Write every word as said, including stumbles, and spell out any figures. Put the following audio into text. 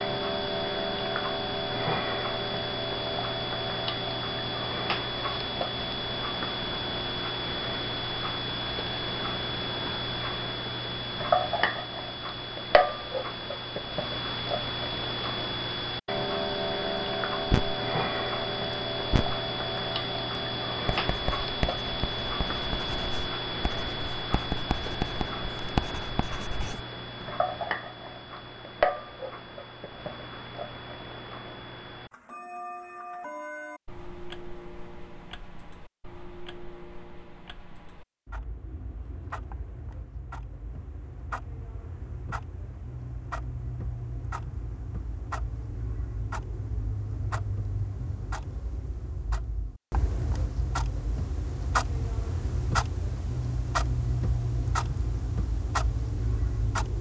(no speech)